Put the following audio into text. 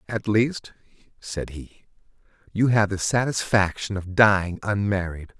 "At least," said he, "you have the satisfaction of dying unmarried."